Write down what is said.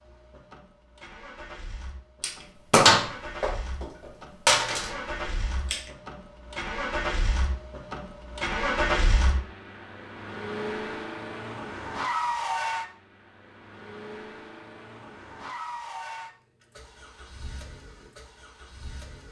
(no speech)